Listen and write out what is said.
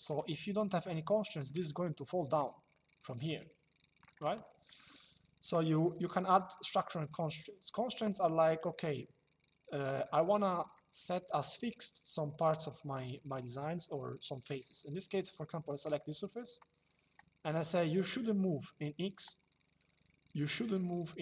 So if you don't have any constraints, this is going to fall down from here, right? So you can add structural constraints. Constraints are like, okay, I want to set as fixed some parts of my designs or some faces. In this case, for example, I select this surface, and I say you shouldn't move in X, you shouldn't move